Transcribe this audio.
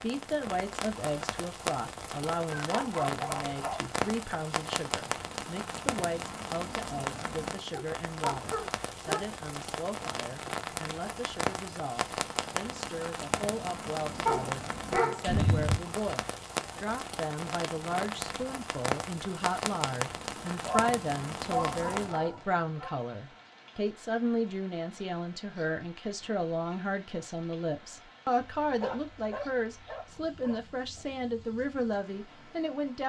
Beat the whites of eggs to a froth, allowing 1 white of an egg to 3 pounds of sugar. Mix the whites of the eggs with the sugar and water. Set it on a slow fire and let the sugar dissolve. Then stir the whole up well together and set it where it will boil. Drop them by the large spoonful into hot lard and fry them till a very light brown color. Kate suddenly drew Nancy Ellen to her and kissed her a long, hard kiss on the lips. A car that looked like hers slipped in the fresh sand at the river levee, and it went down